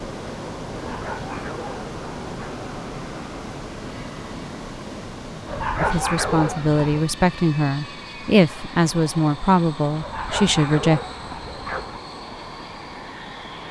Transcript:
of his responsibility respecting her, if, as was more probable, she should reject